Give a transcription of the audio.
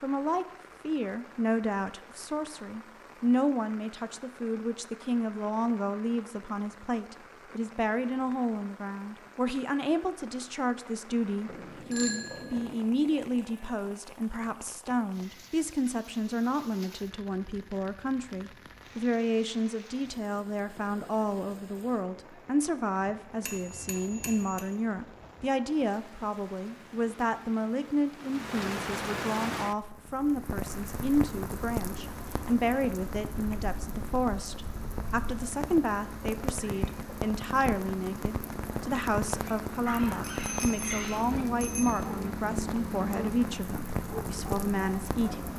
From a like fear, no doubt, of sorcery, no one may touch the food which the king of Loango leaves upon his plate. It is buried in a hole in the ground. Were he unable to discharge this duty, he would be immediately deposed and perhaps stoned. These conceptions are not limited to one people or country. With variations of detail, they are found all over the world, and survive, as we have seen, in modern Europe. The idea, probably, was that the malignant influences were drawn off from the persons into the branch, and buried with it in the depths of the forest. After the second bath, they proceed, entirely naked, to the house of Kalamba, who makes a long white mark on the breast and forehead of each of them. This while the man is eating.